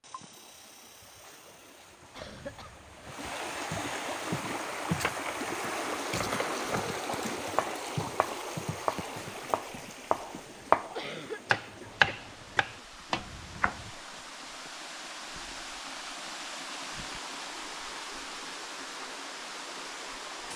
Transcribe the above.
(no speech)